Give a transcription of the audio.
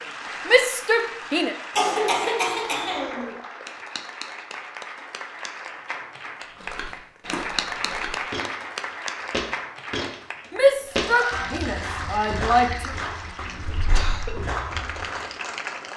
Mr. Peanut. Mr. Peanut, I'd like to...